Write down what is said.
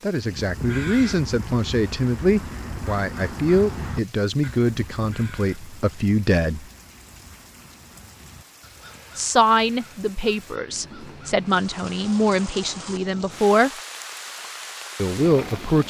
"That is exactly the reason," said Planchet timidly, "why I feel it does me good to contemplate a few dead." "Sign the papers," said Montoni, more impatiently than before. "I will, of course,